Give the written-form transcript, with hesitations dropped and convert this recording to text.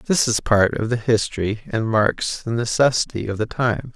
This is part of the history and marks the necessity of the time.